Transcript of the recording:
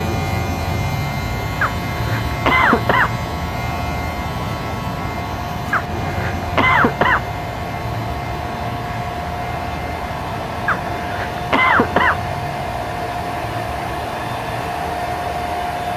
(no speech)